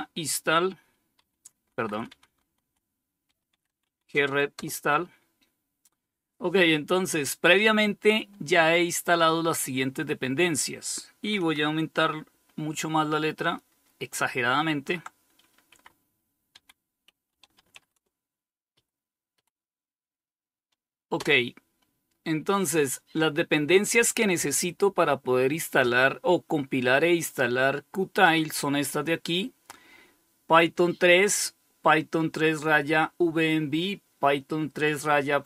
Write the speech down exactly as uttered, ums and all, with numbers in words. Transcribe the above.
install, perdón, grep install. Ok, entonces previamente ya he instalado las siguientes dependencias y voy a aumentar mucho más la letra exageradamente. Ok, entonces las dependencias que necesito para poder instalar o compilar e instalar Qtile son estas de aquí: Python tres, Python tres raya V M B, Python tres raya